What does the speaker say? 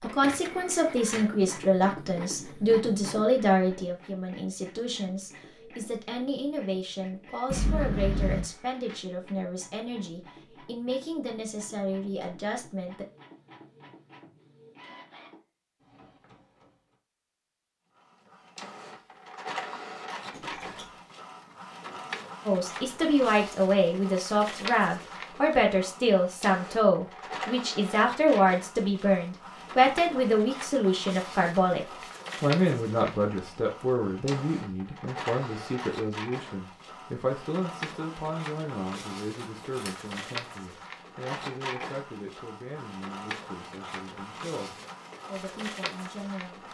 A consequence of this increased reluctance due to the solidarity of human institutions is that any innovation calls for a greater expenditure of nervous energy in making the necessary readjustment is to be wiped away with a soft rag, or better still, some tow, which is afterwards to be burned, wetted with a weak solution of carbolic. My men would not budge a step forward. They mutinied and formed a secret resolution. If I still insisted upon going on to raise a disturbance in the country, they actually affected it to abandon me in this case I should have been killed. For the people in general.